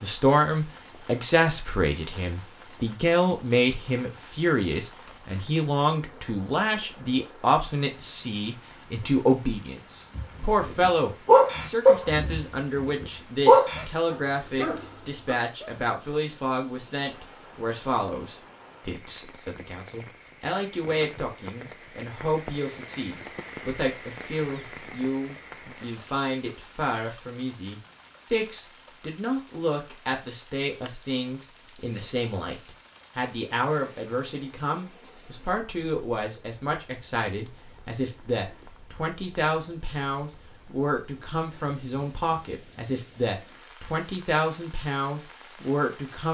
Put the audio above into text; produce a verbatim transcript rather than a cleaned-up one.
The storm exasperated him. The gale made him furious, and he longed to lash the obstinate sea into obedience. Poor fellow! Circumstances under which this telegraphic dispatch about Phileas Fogg was sent were as follows. "Fix," said the council. "I like your way of talking, and hope you'll succeed, but I fear you will find it far from easy." Fix did not look at the state of things in the same light. Had the hour of adversity come, Passepartout was as much excited as if the twenty thousand pounds were to come from his own pocket, as if the twenty thousand pounds were to come